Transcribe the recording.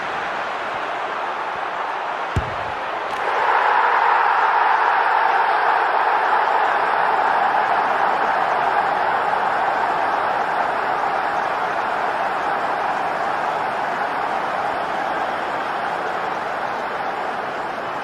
(no speech)